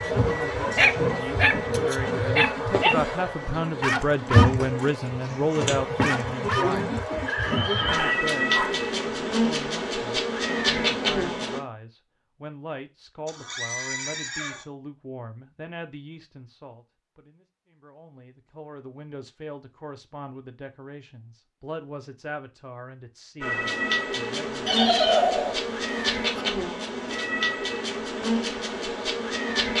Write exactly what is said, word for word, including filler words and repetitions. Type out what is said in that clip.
Very good. Take about half a pound of your bread dough when risen and roll it out thin and dry it. Rise. When light, scald the flour and let it be till lukewarm. Then add the yeast and salt. But in this chamber only, the color of the windows failed to correspond with the decorations. Blood was its avatar and its seal.